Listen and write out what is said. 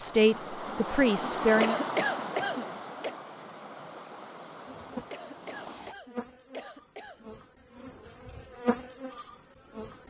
state, the priest bearing...